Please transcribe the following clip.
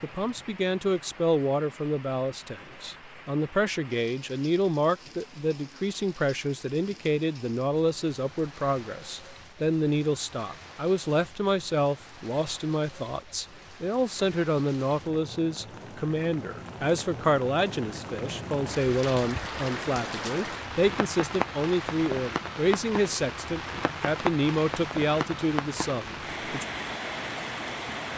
The pumps began to expel water from the ballast tanks. On the pressure gauge, a needle marked the decreasing pressures that indicated the Nautilus's upward progress. Then the needle stopped. I was left to myself, lost in my thoughts. They all centered on the Nautilus's commander. As for cartilaginous fish, Conseil went on unflappably, they consist of only 3 orders. Raising his sextant, Captain Nemo took the altitude of the sun, which